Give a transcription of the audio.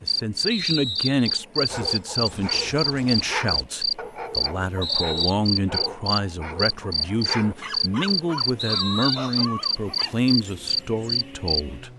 The sensation again expresses itself in shuddering and shouts, the latter prolonged into cries of retribution, mingled with that murmuring which proclaims a story told.